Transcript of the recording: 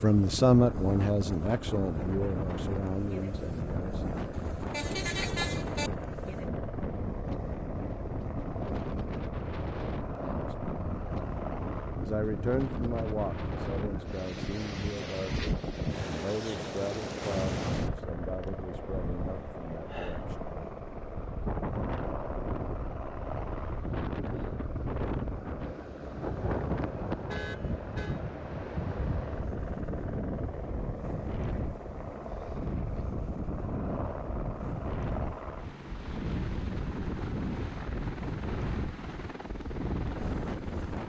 From the summit, one has an excellent view of our surroundings, as you guys see. As I return from my walk, the southern sky seems to be darker, and later scattered clouds most undoubtedly spreading up from that direction.